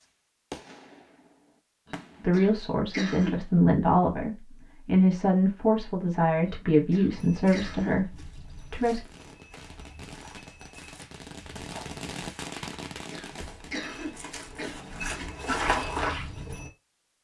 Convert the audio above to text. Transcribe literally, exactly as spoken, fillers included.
The real source was interest in Linda Oliver, in his sudden forceful desire to be of use and service to her, to rescue.